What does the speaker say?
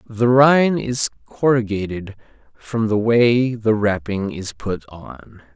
The rind is corrugated from the way the wrapping is put on.